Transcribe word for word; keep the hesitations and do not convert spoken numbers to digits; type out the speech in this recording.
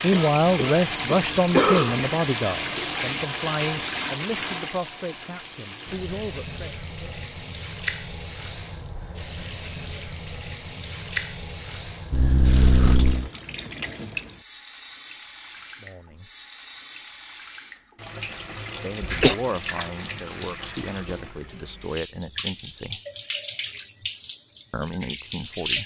Meanwhile, the rest rushed on the king and the bodyguard, sent them flying, and lifted the prostrate captain, who was all but pressed. They had been glorifying their work too energetically to destroy it in its infancy. In eighteen forty.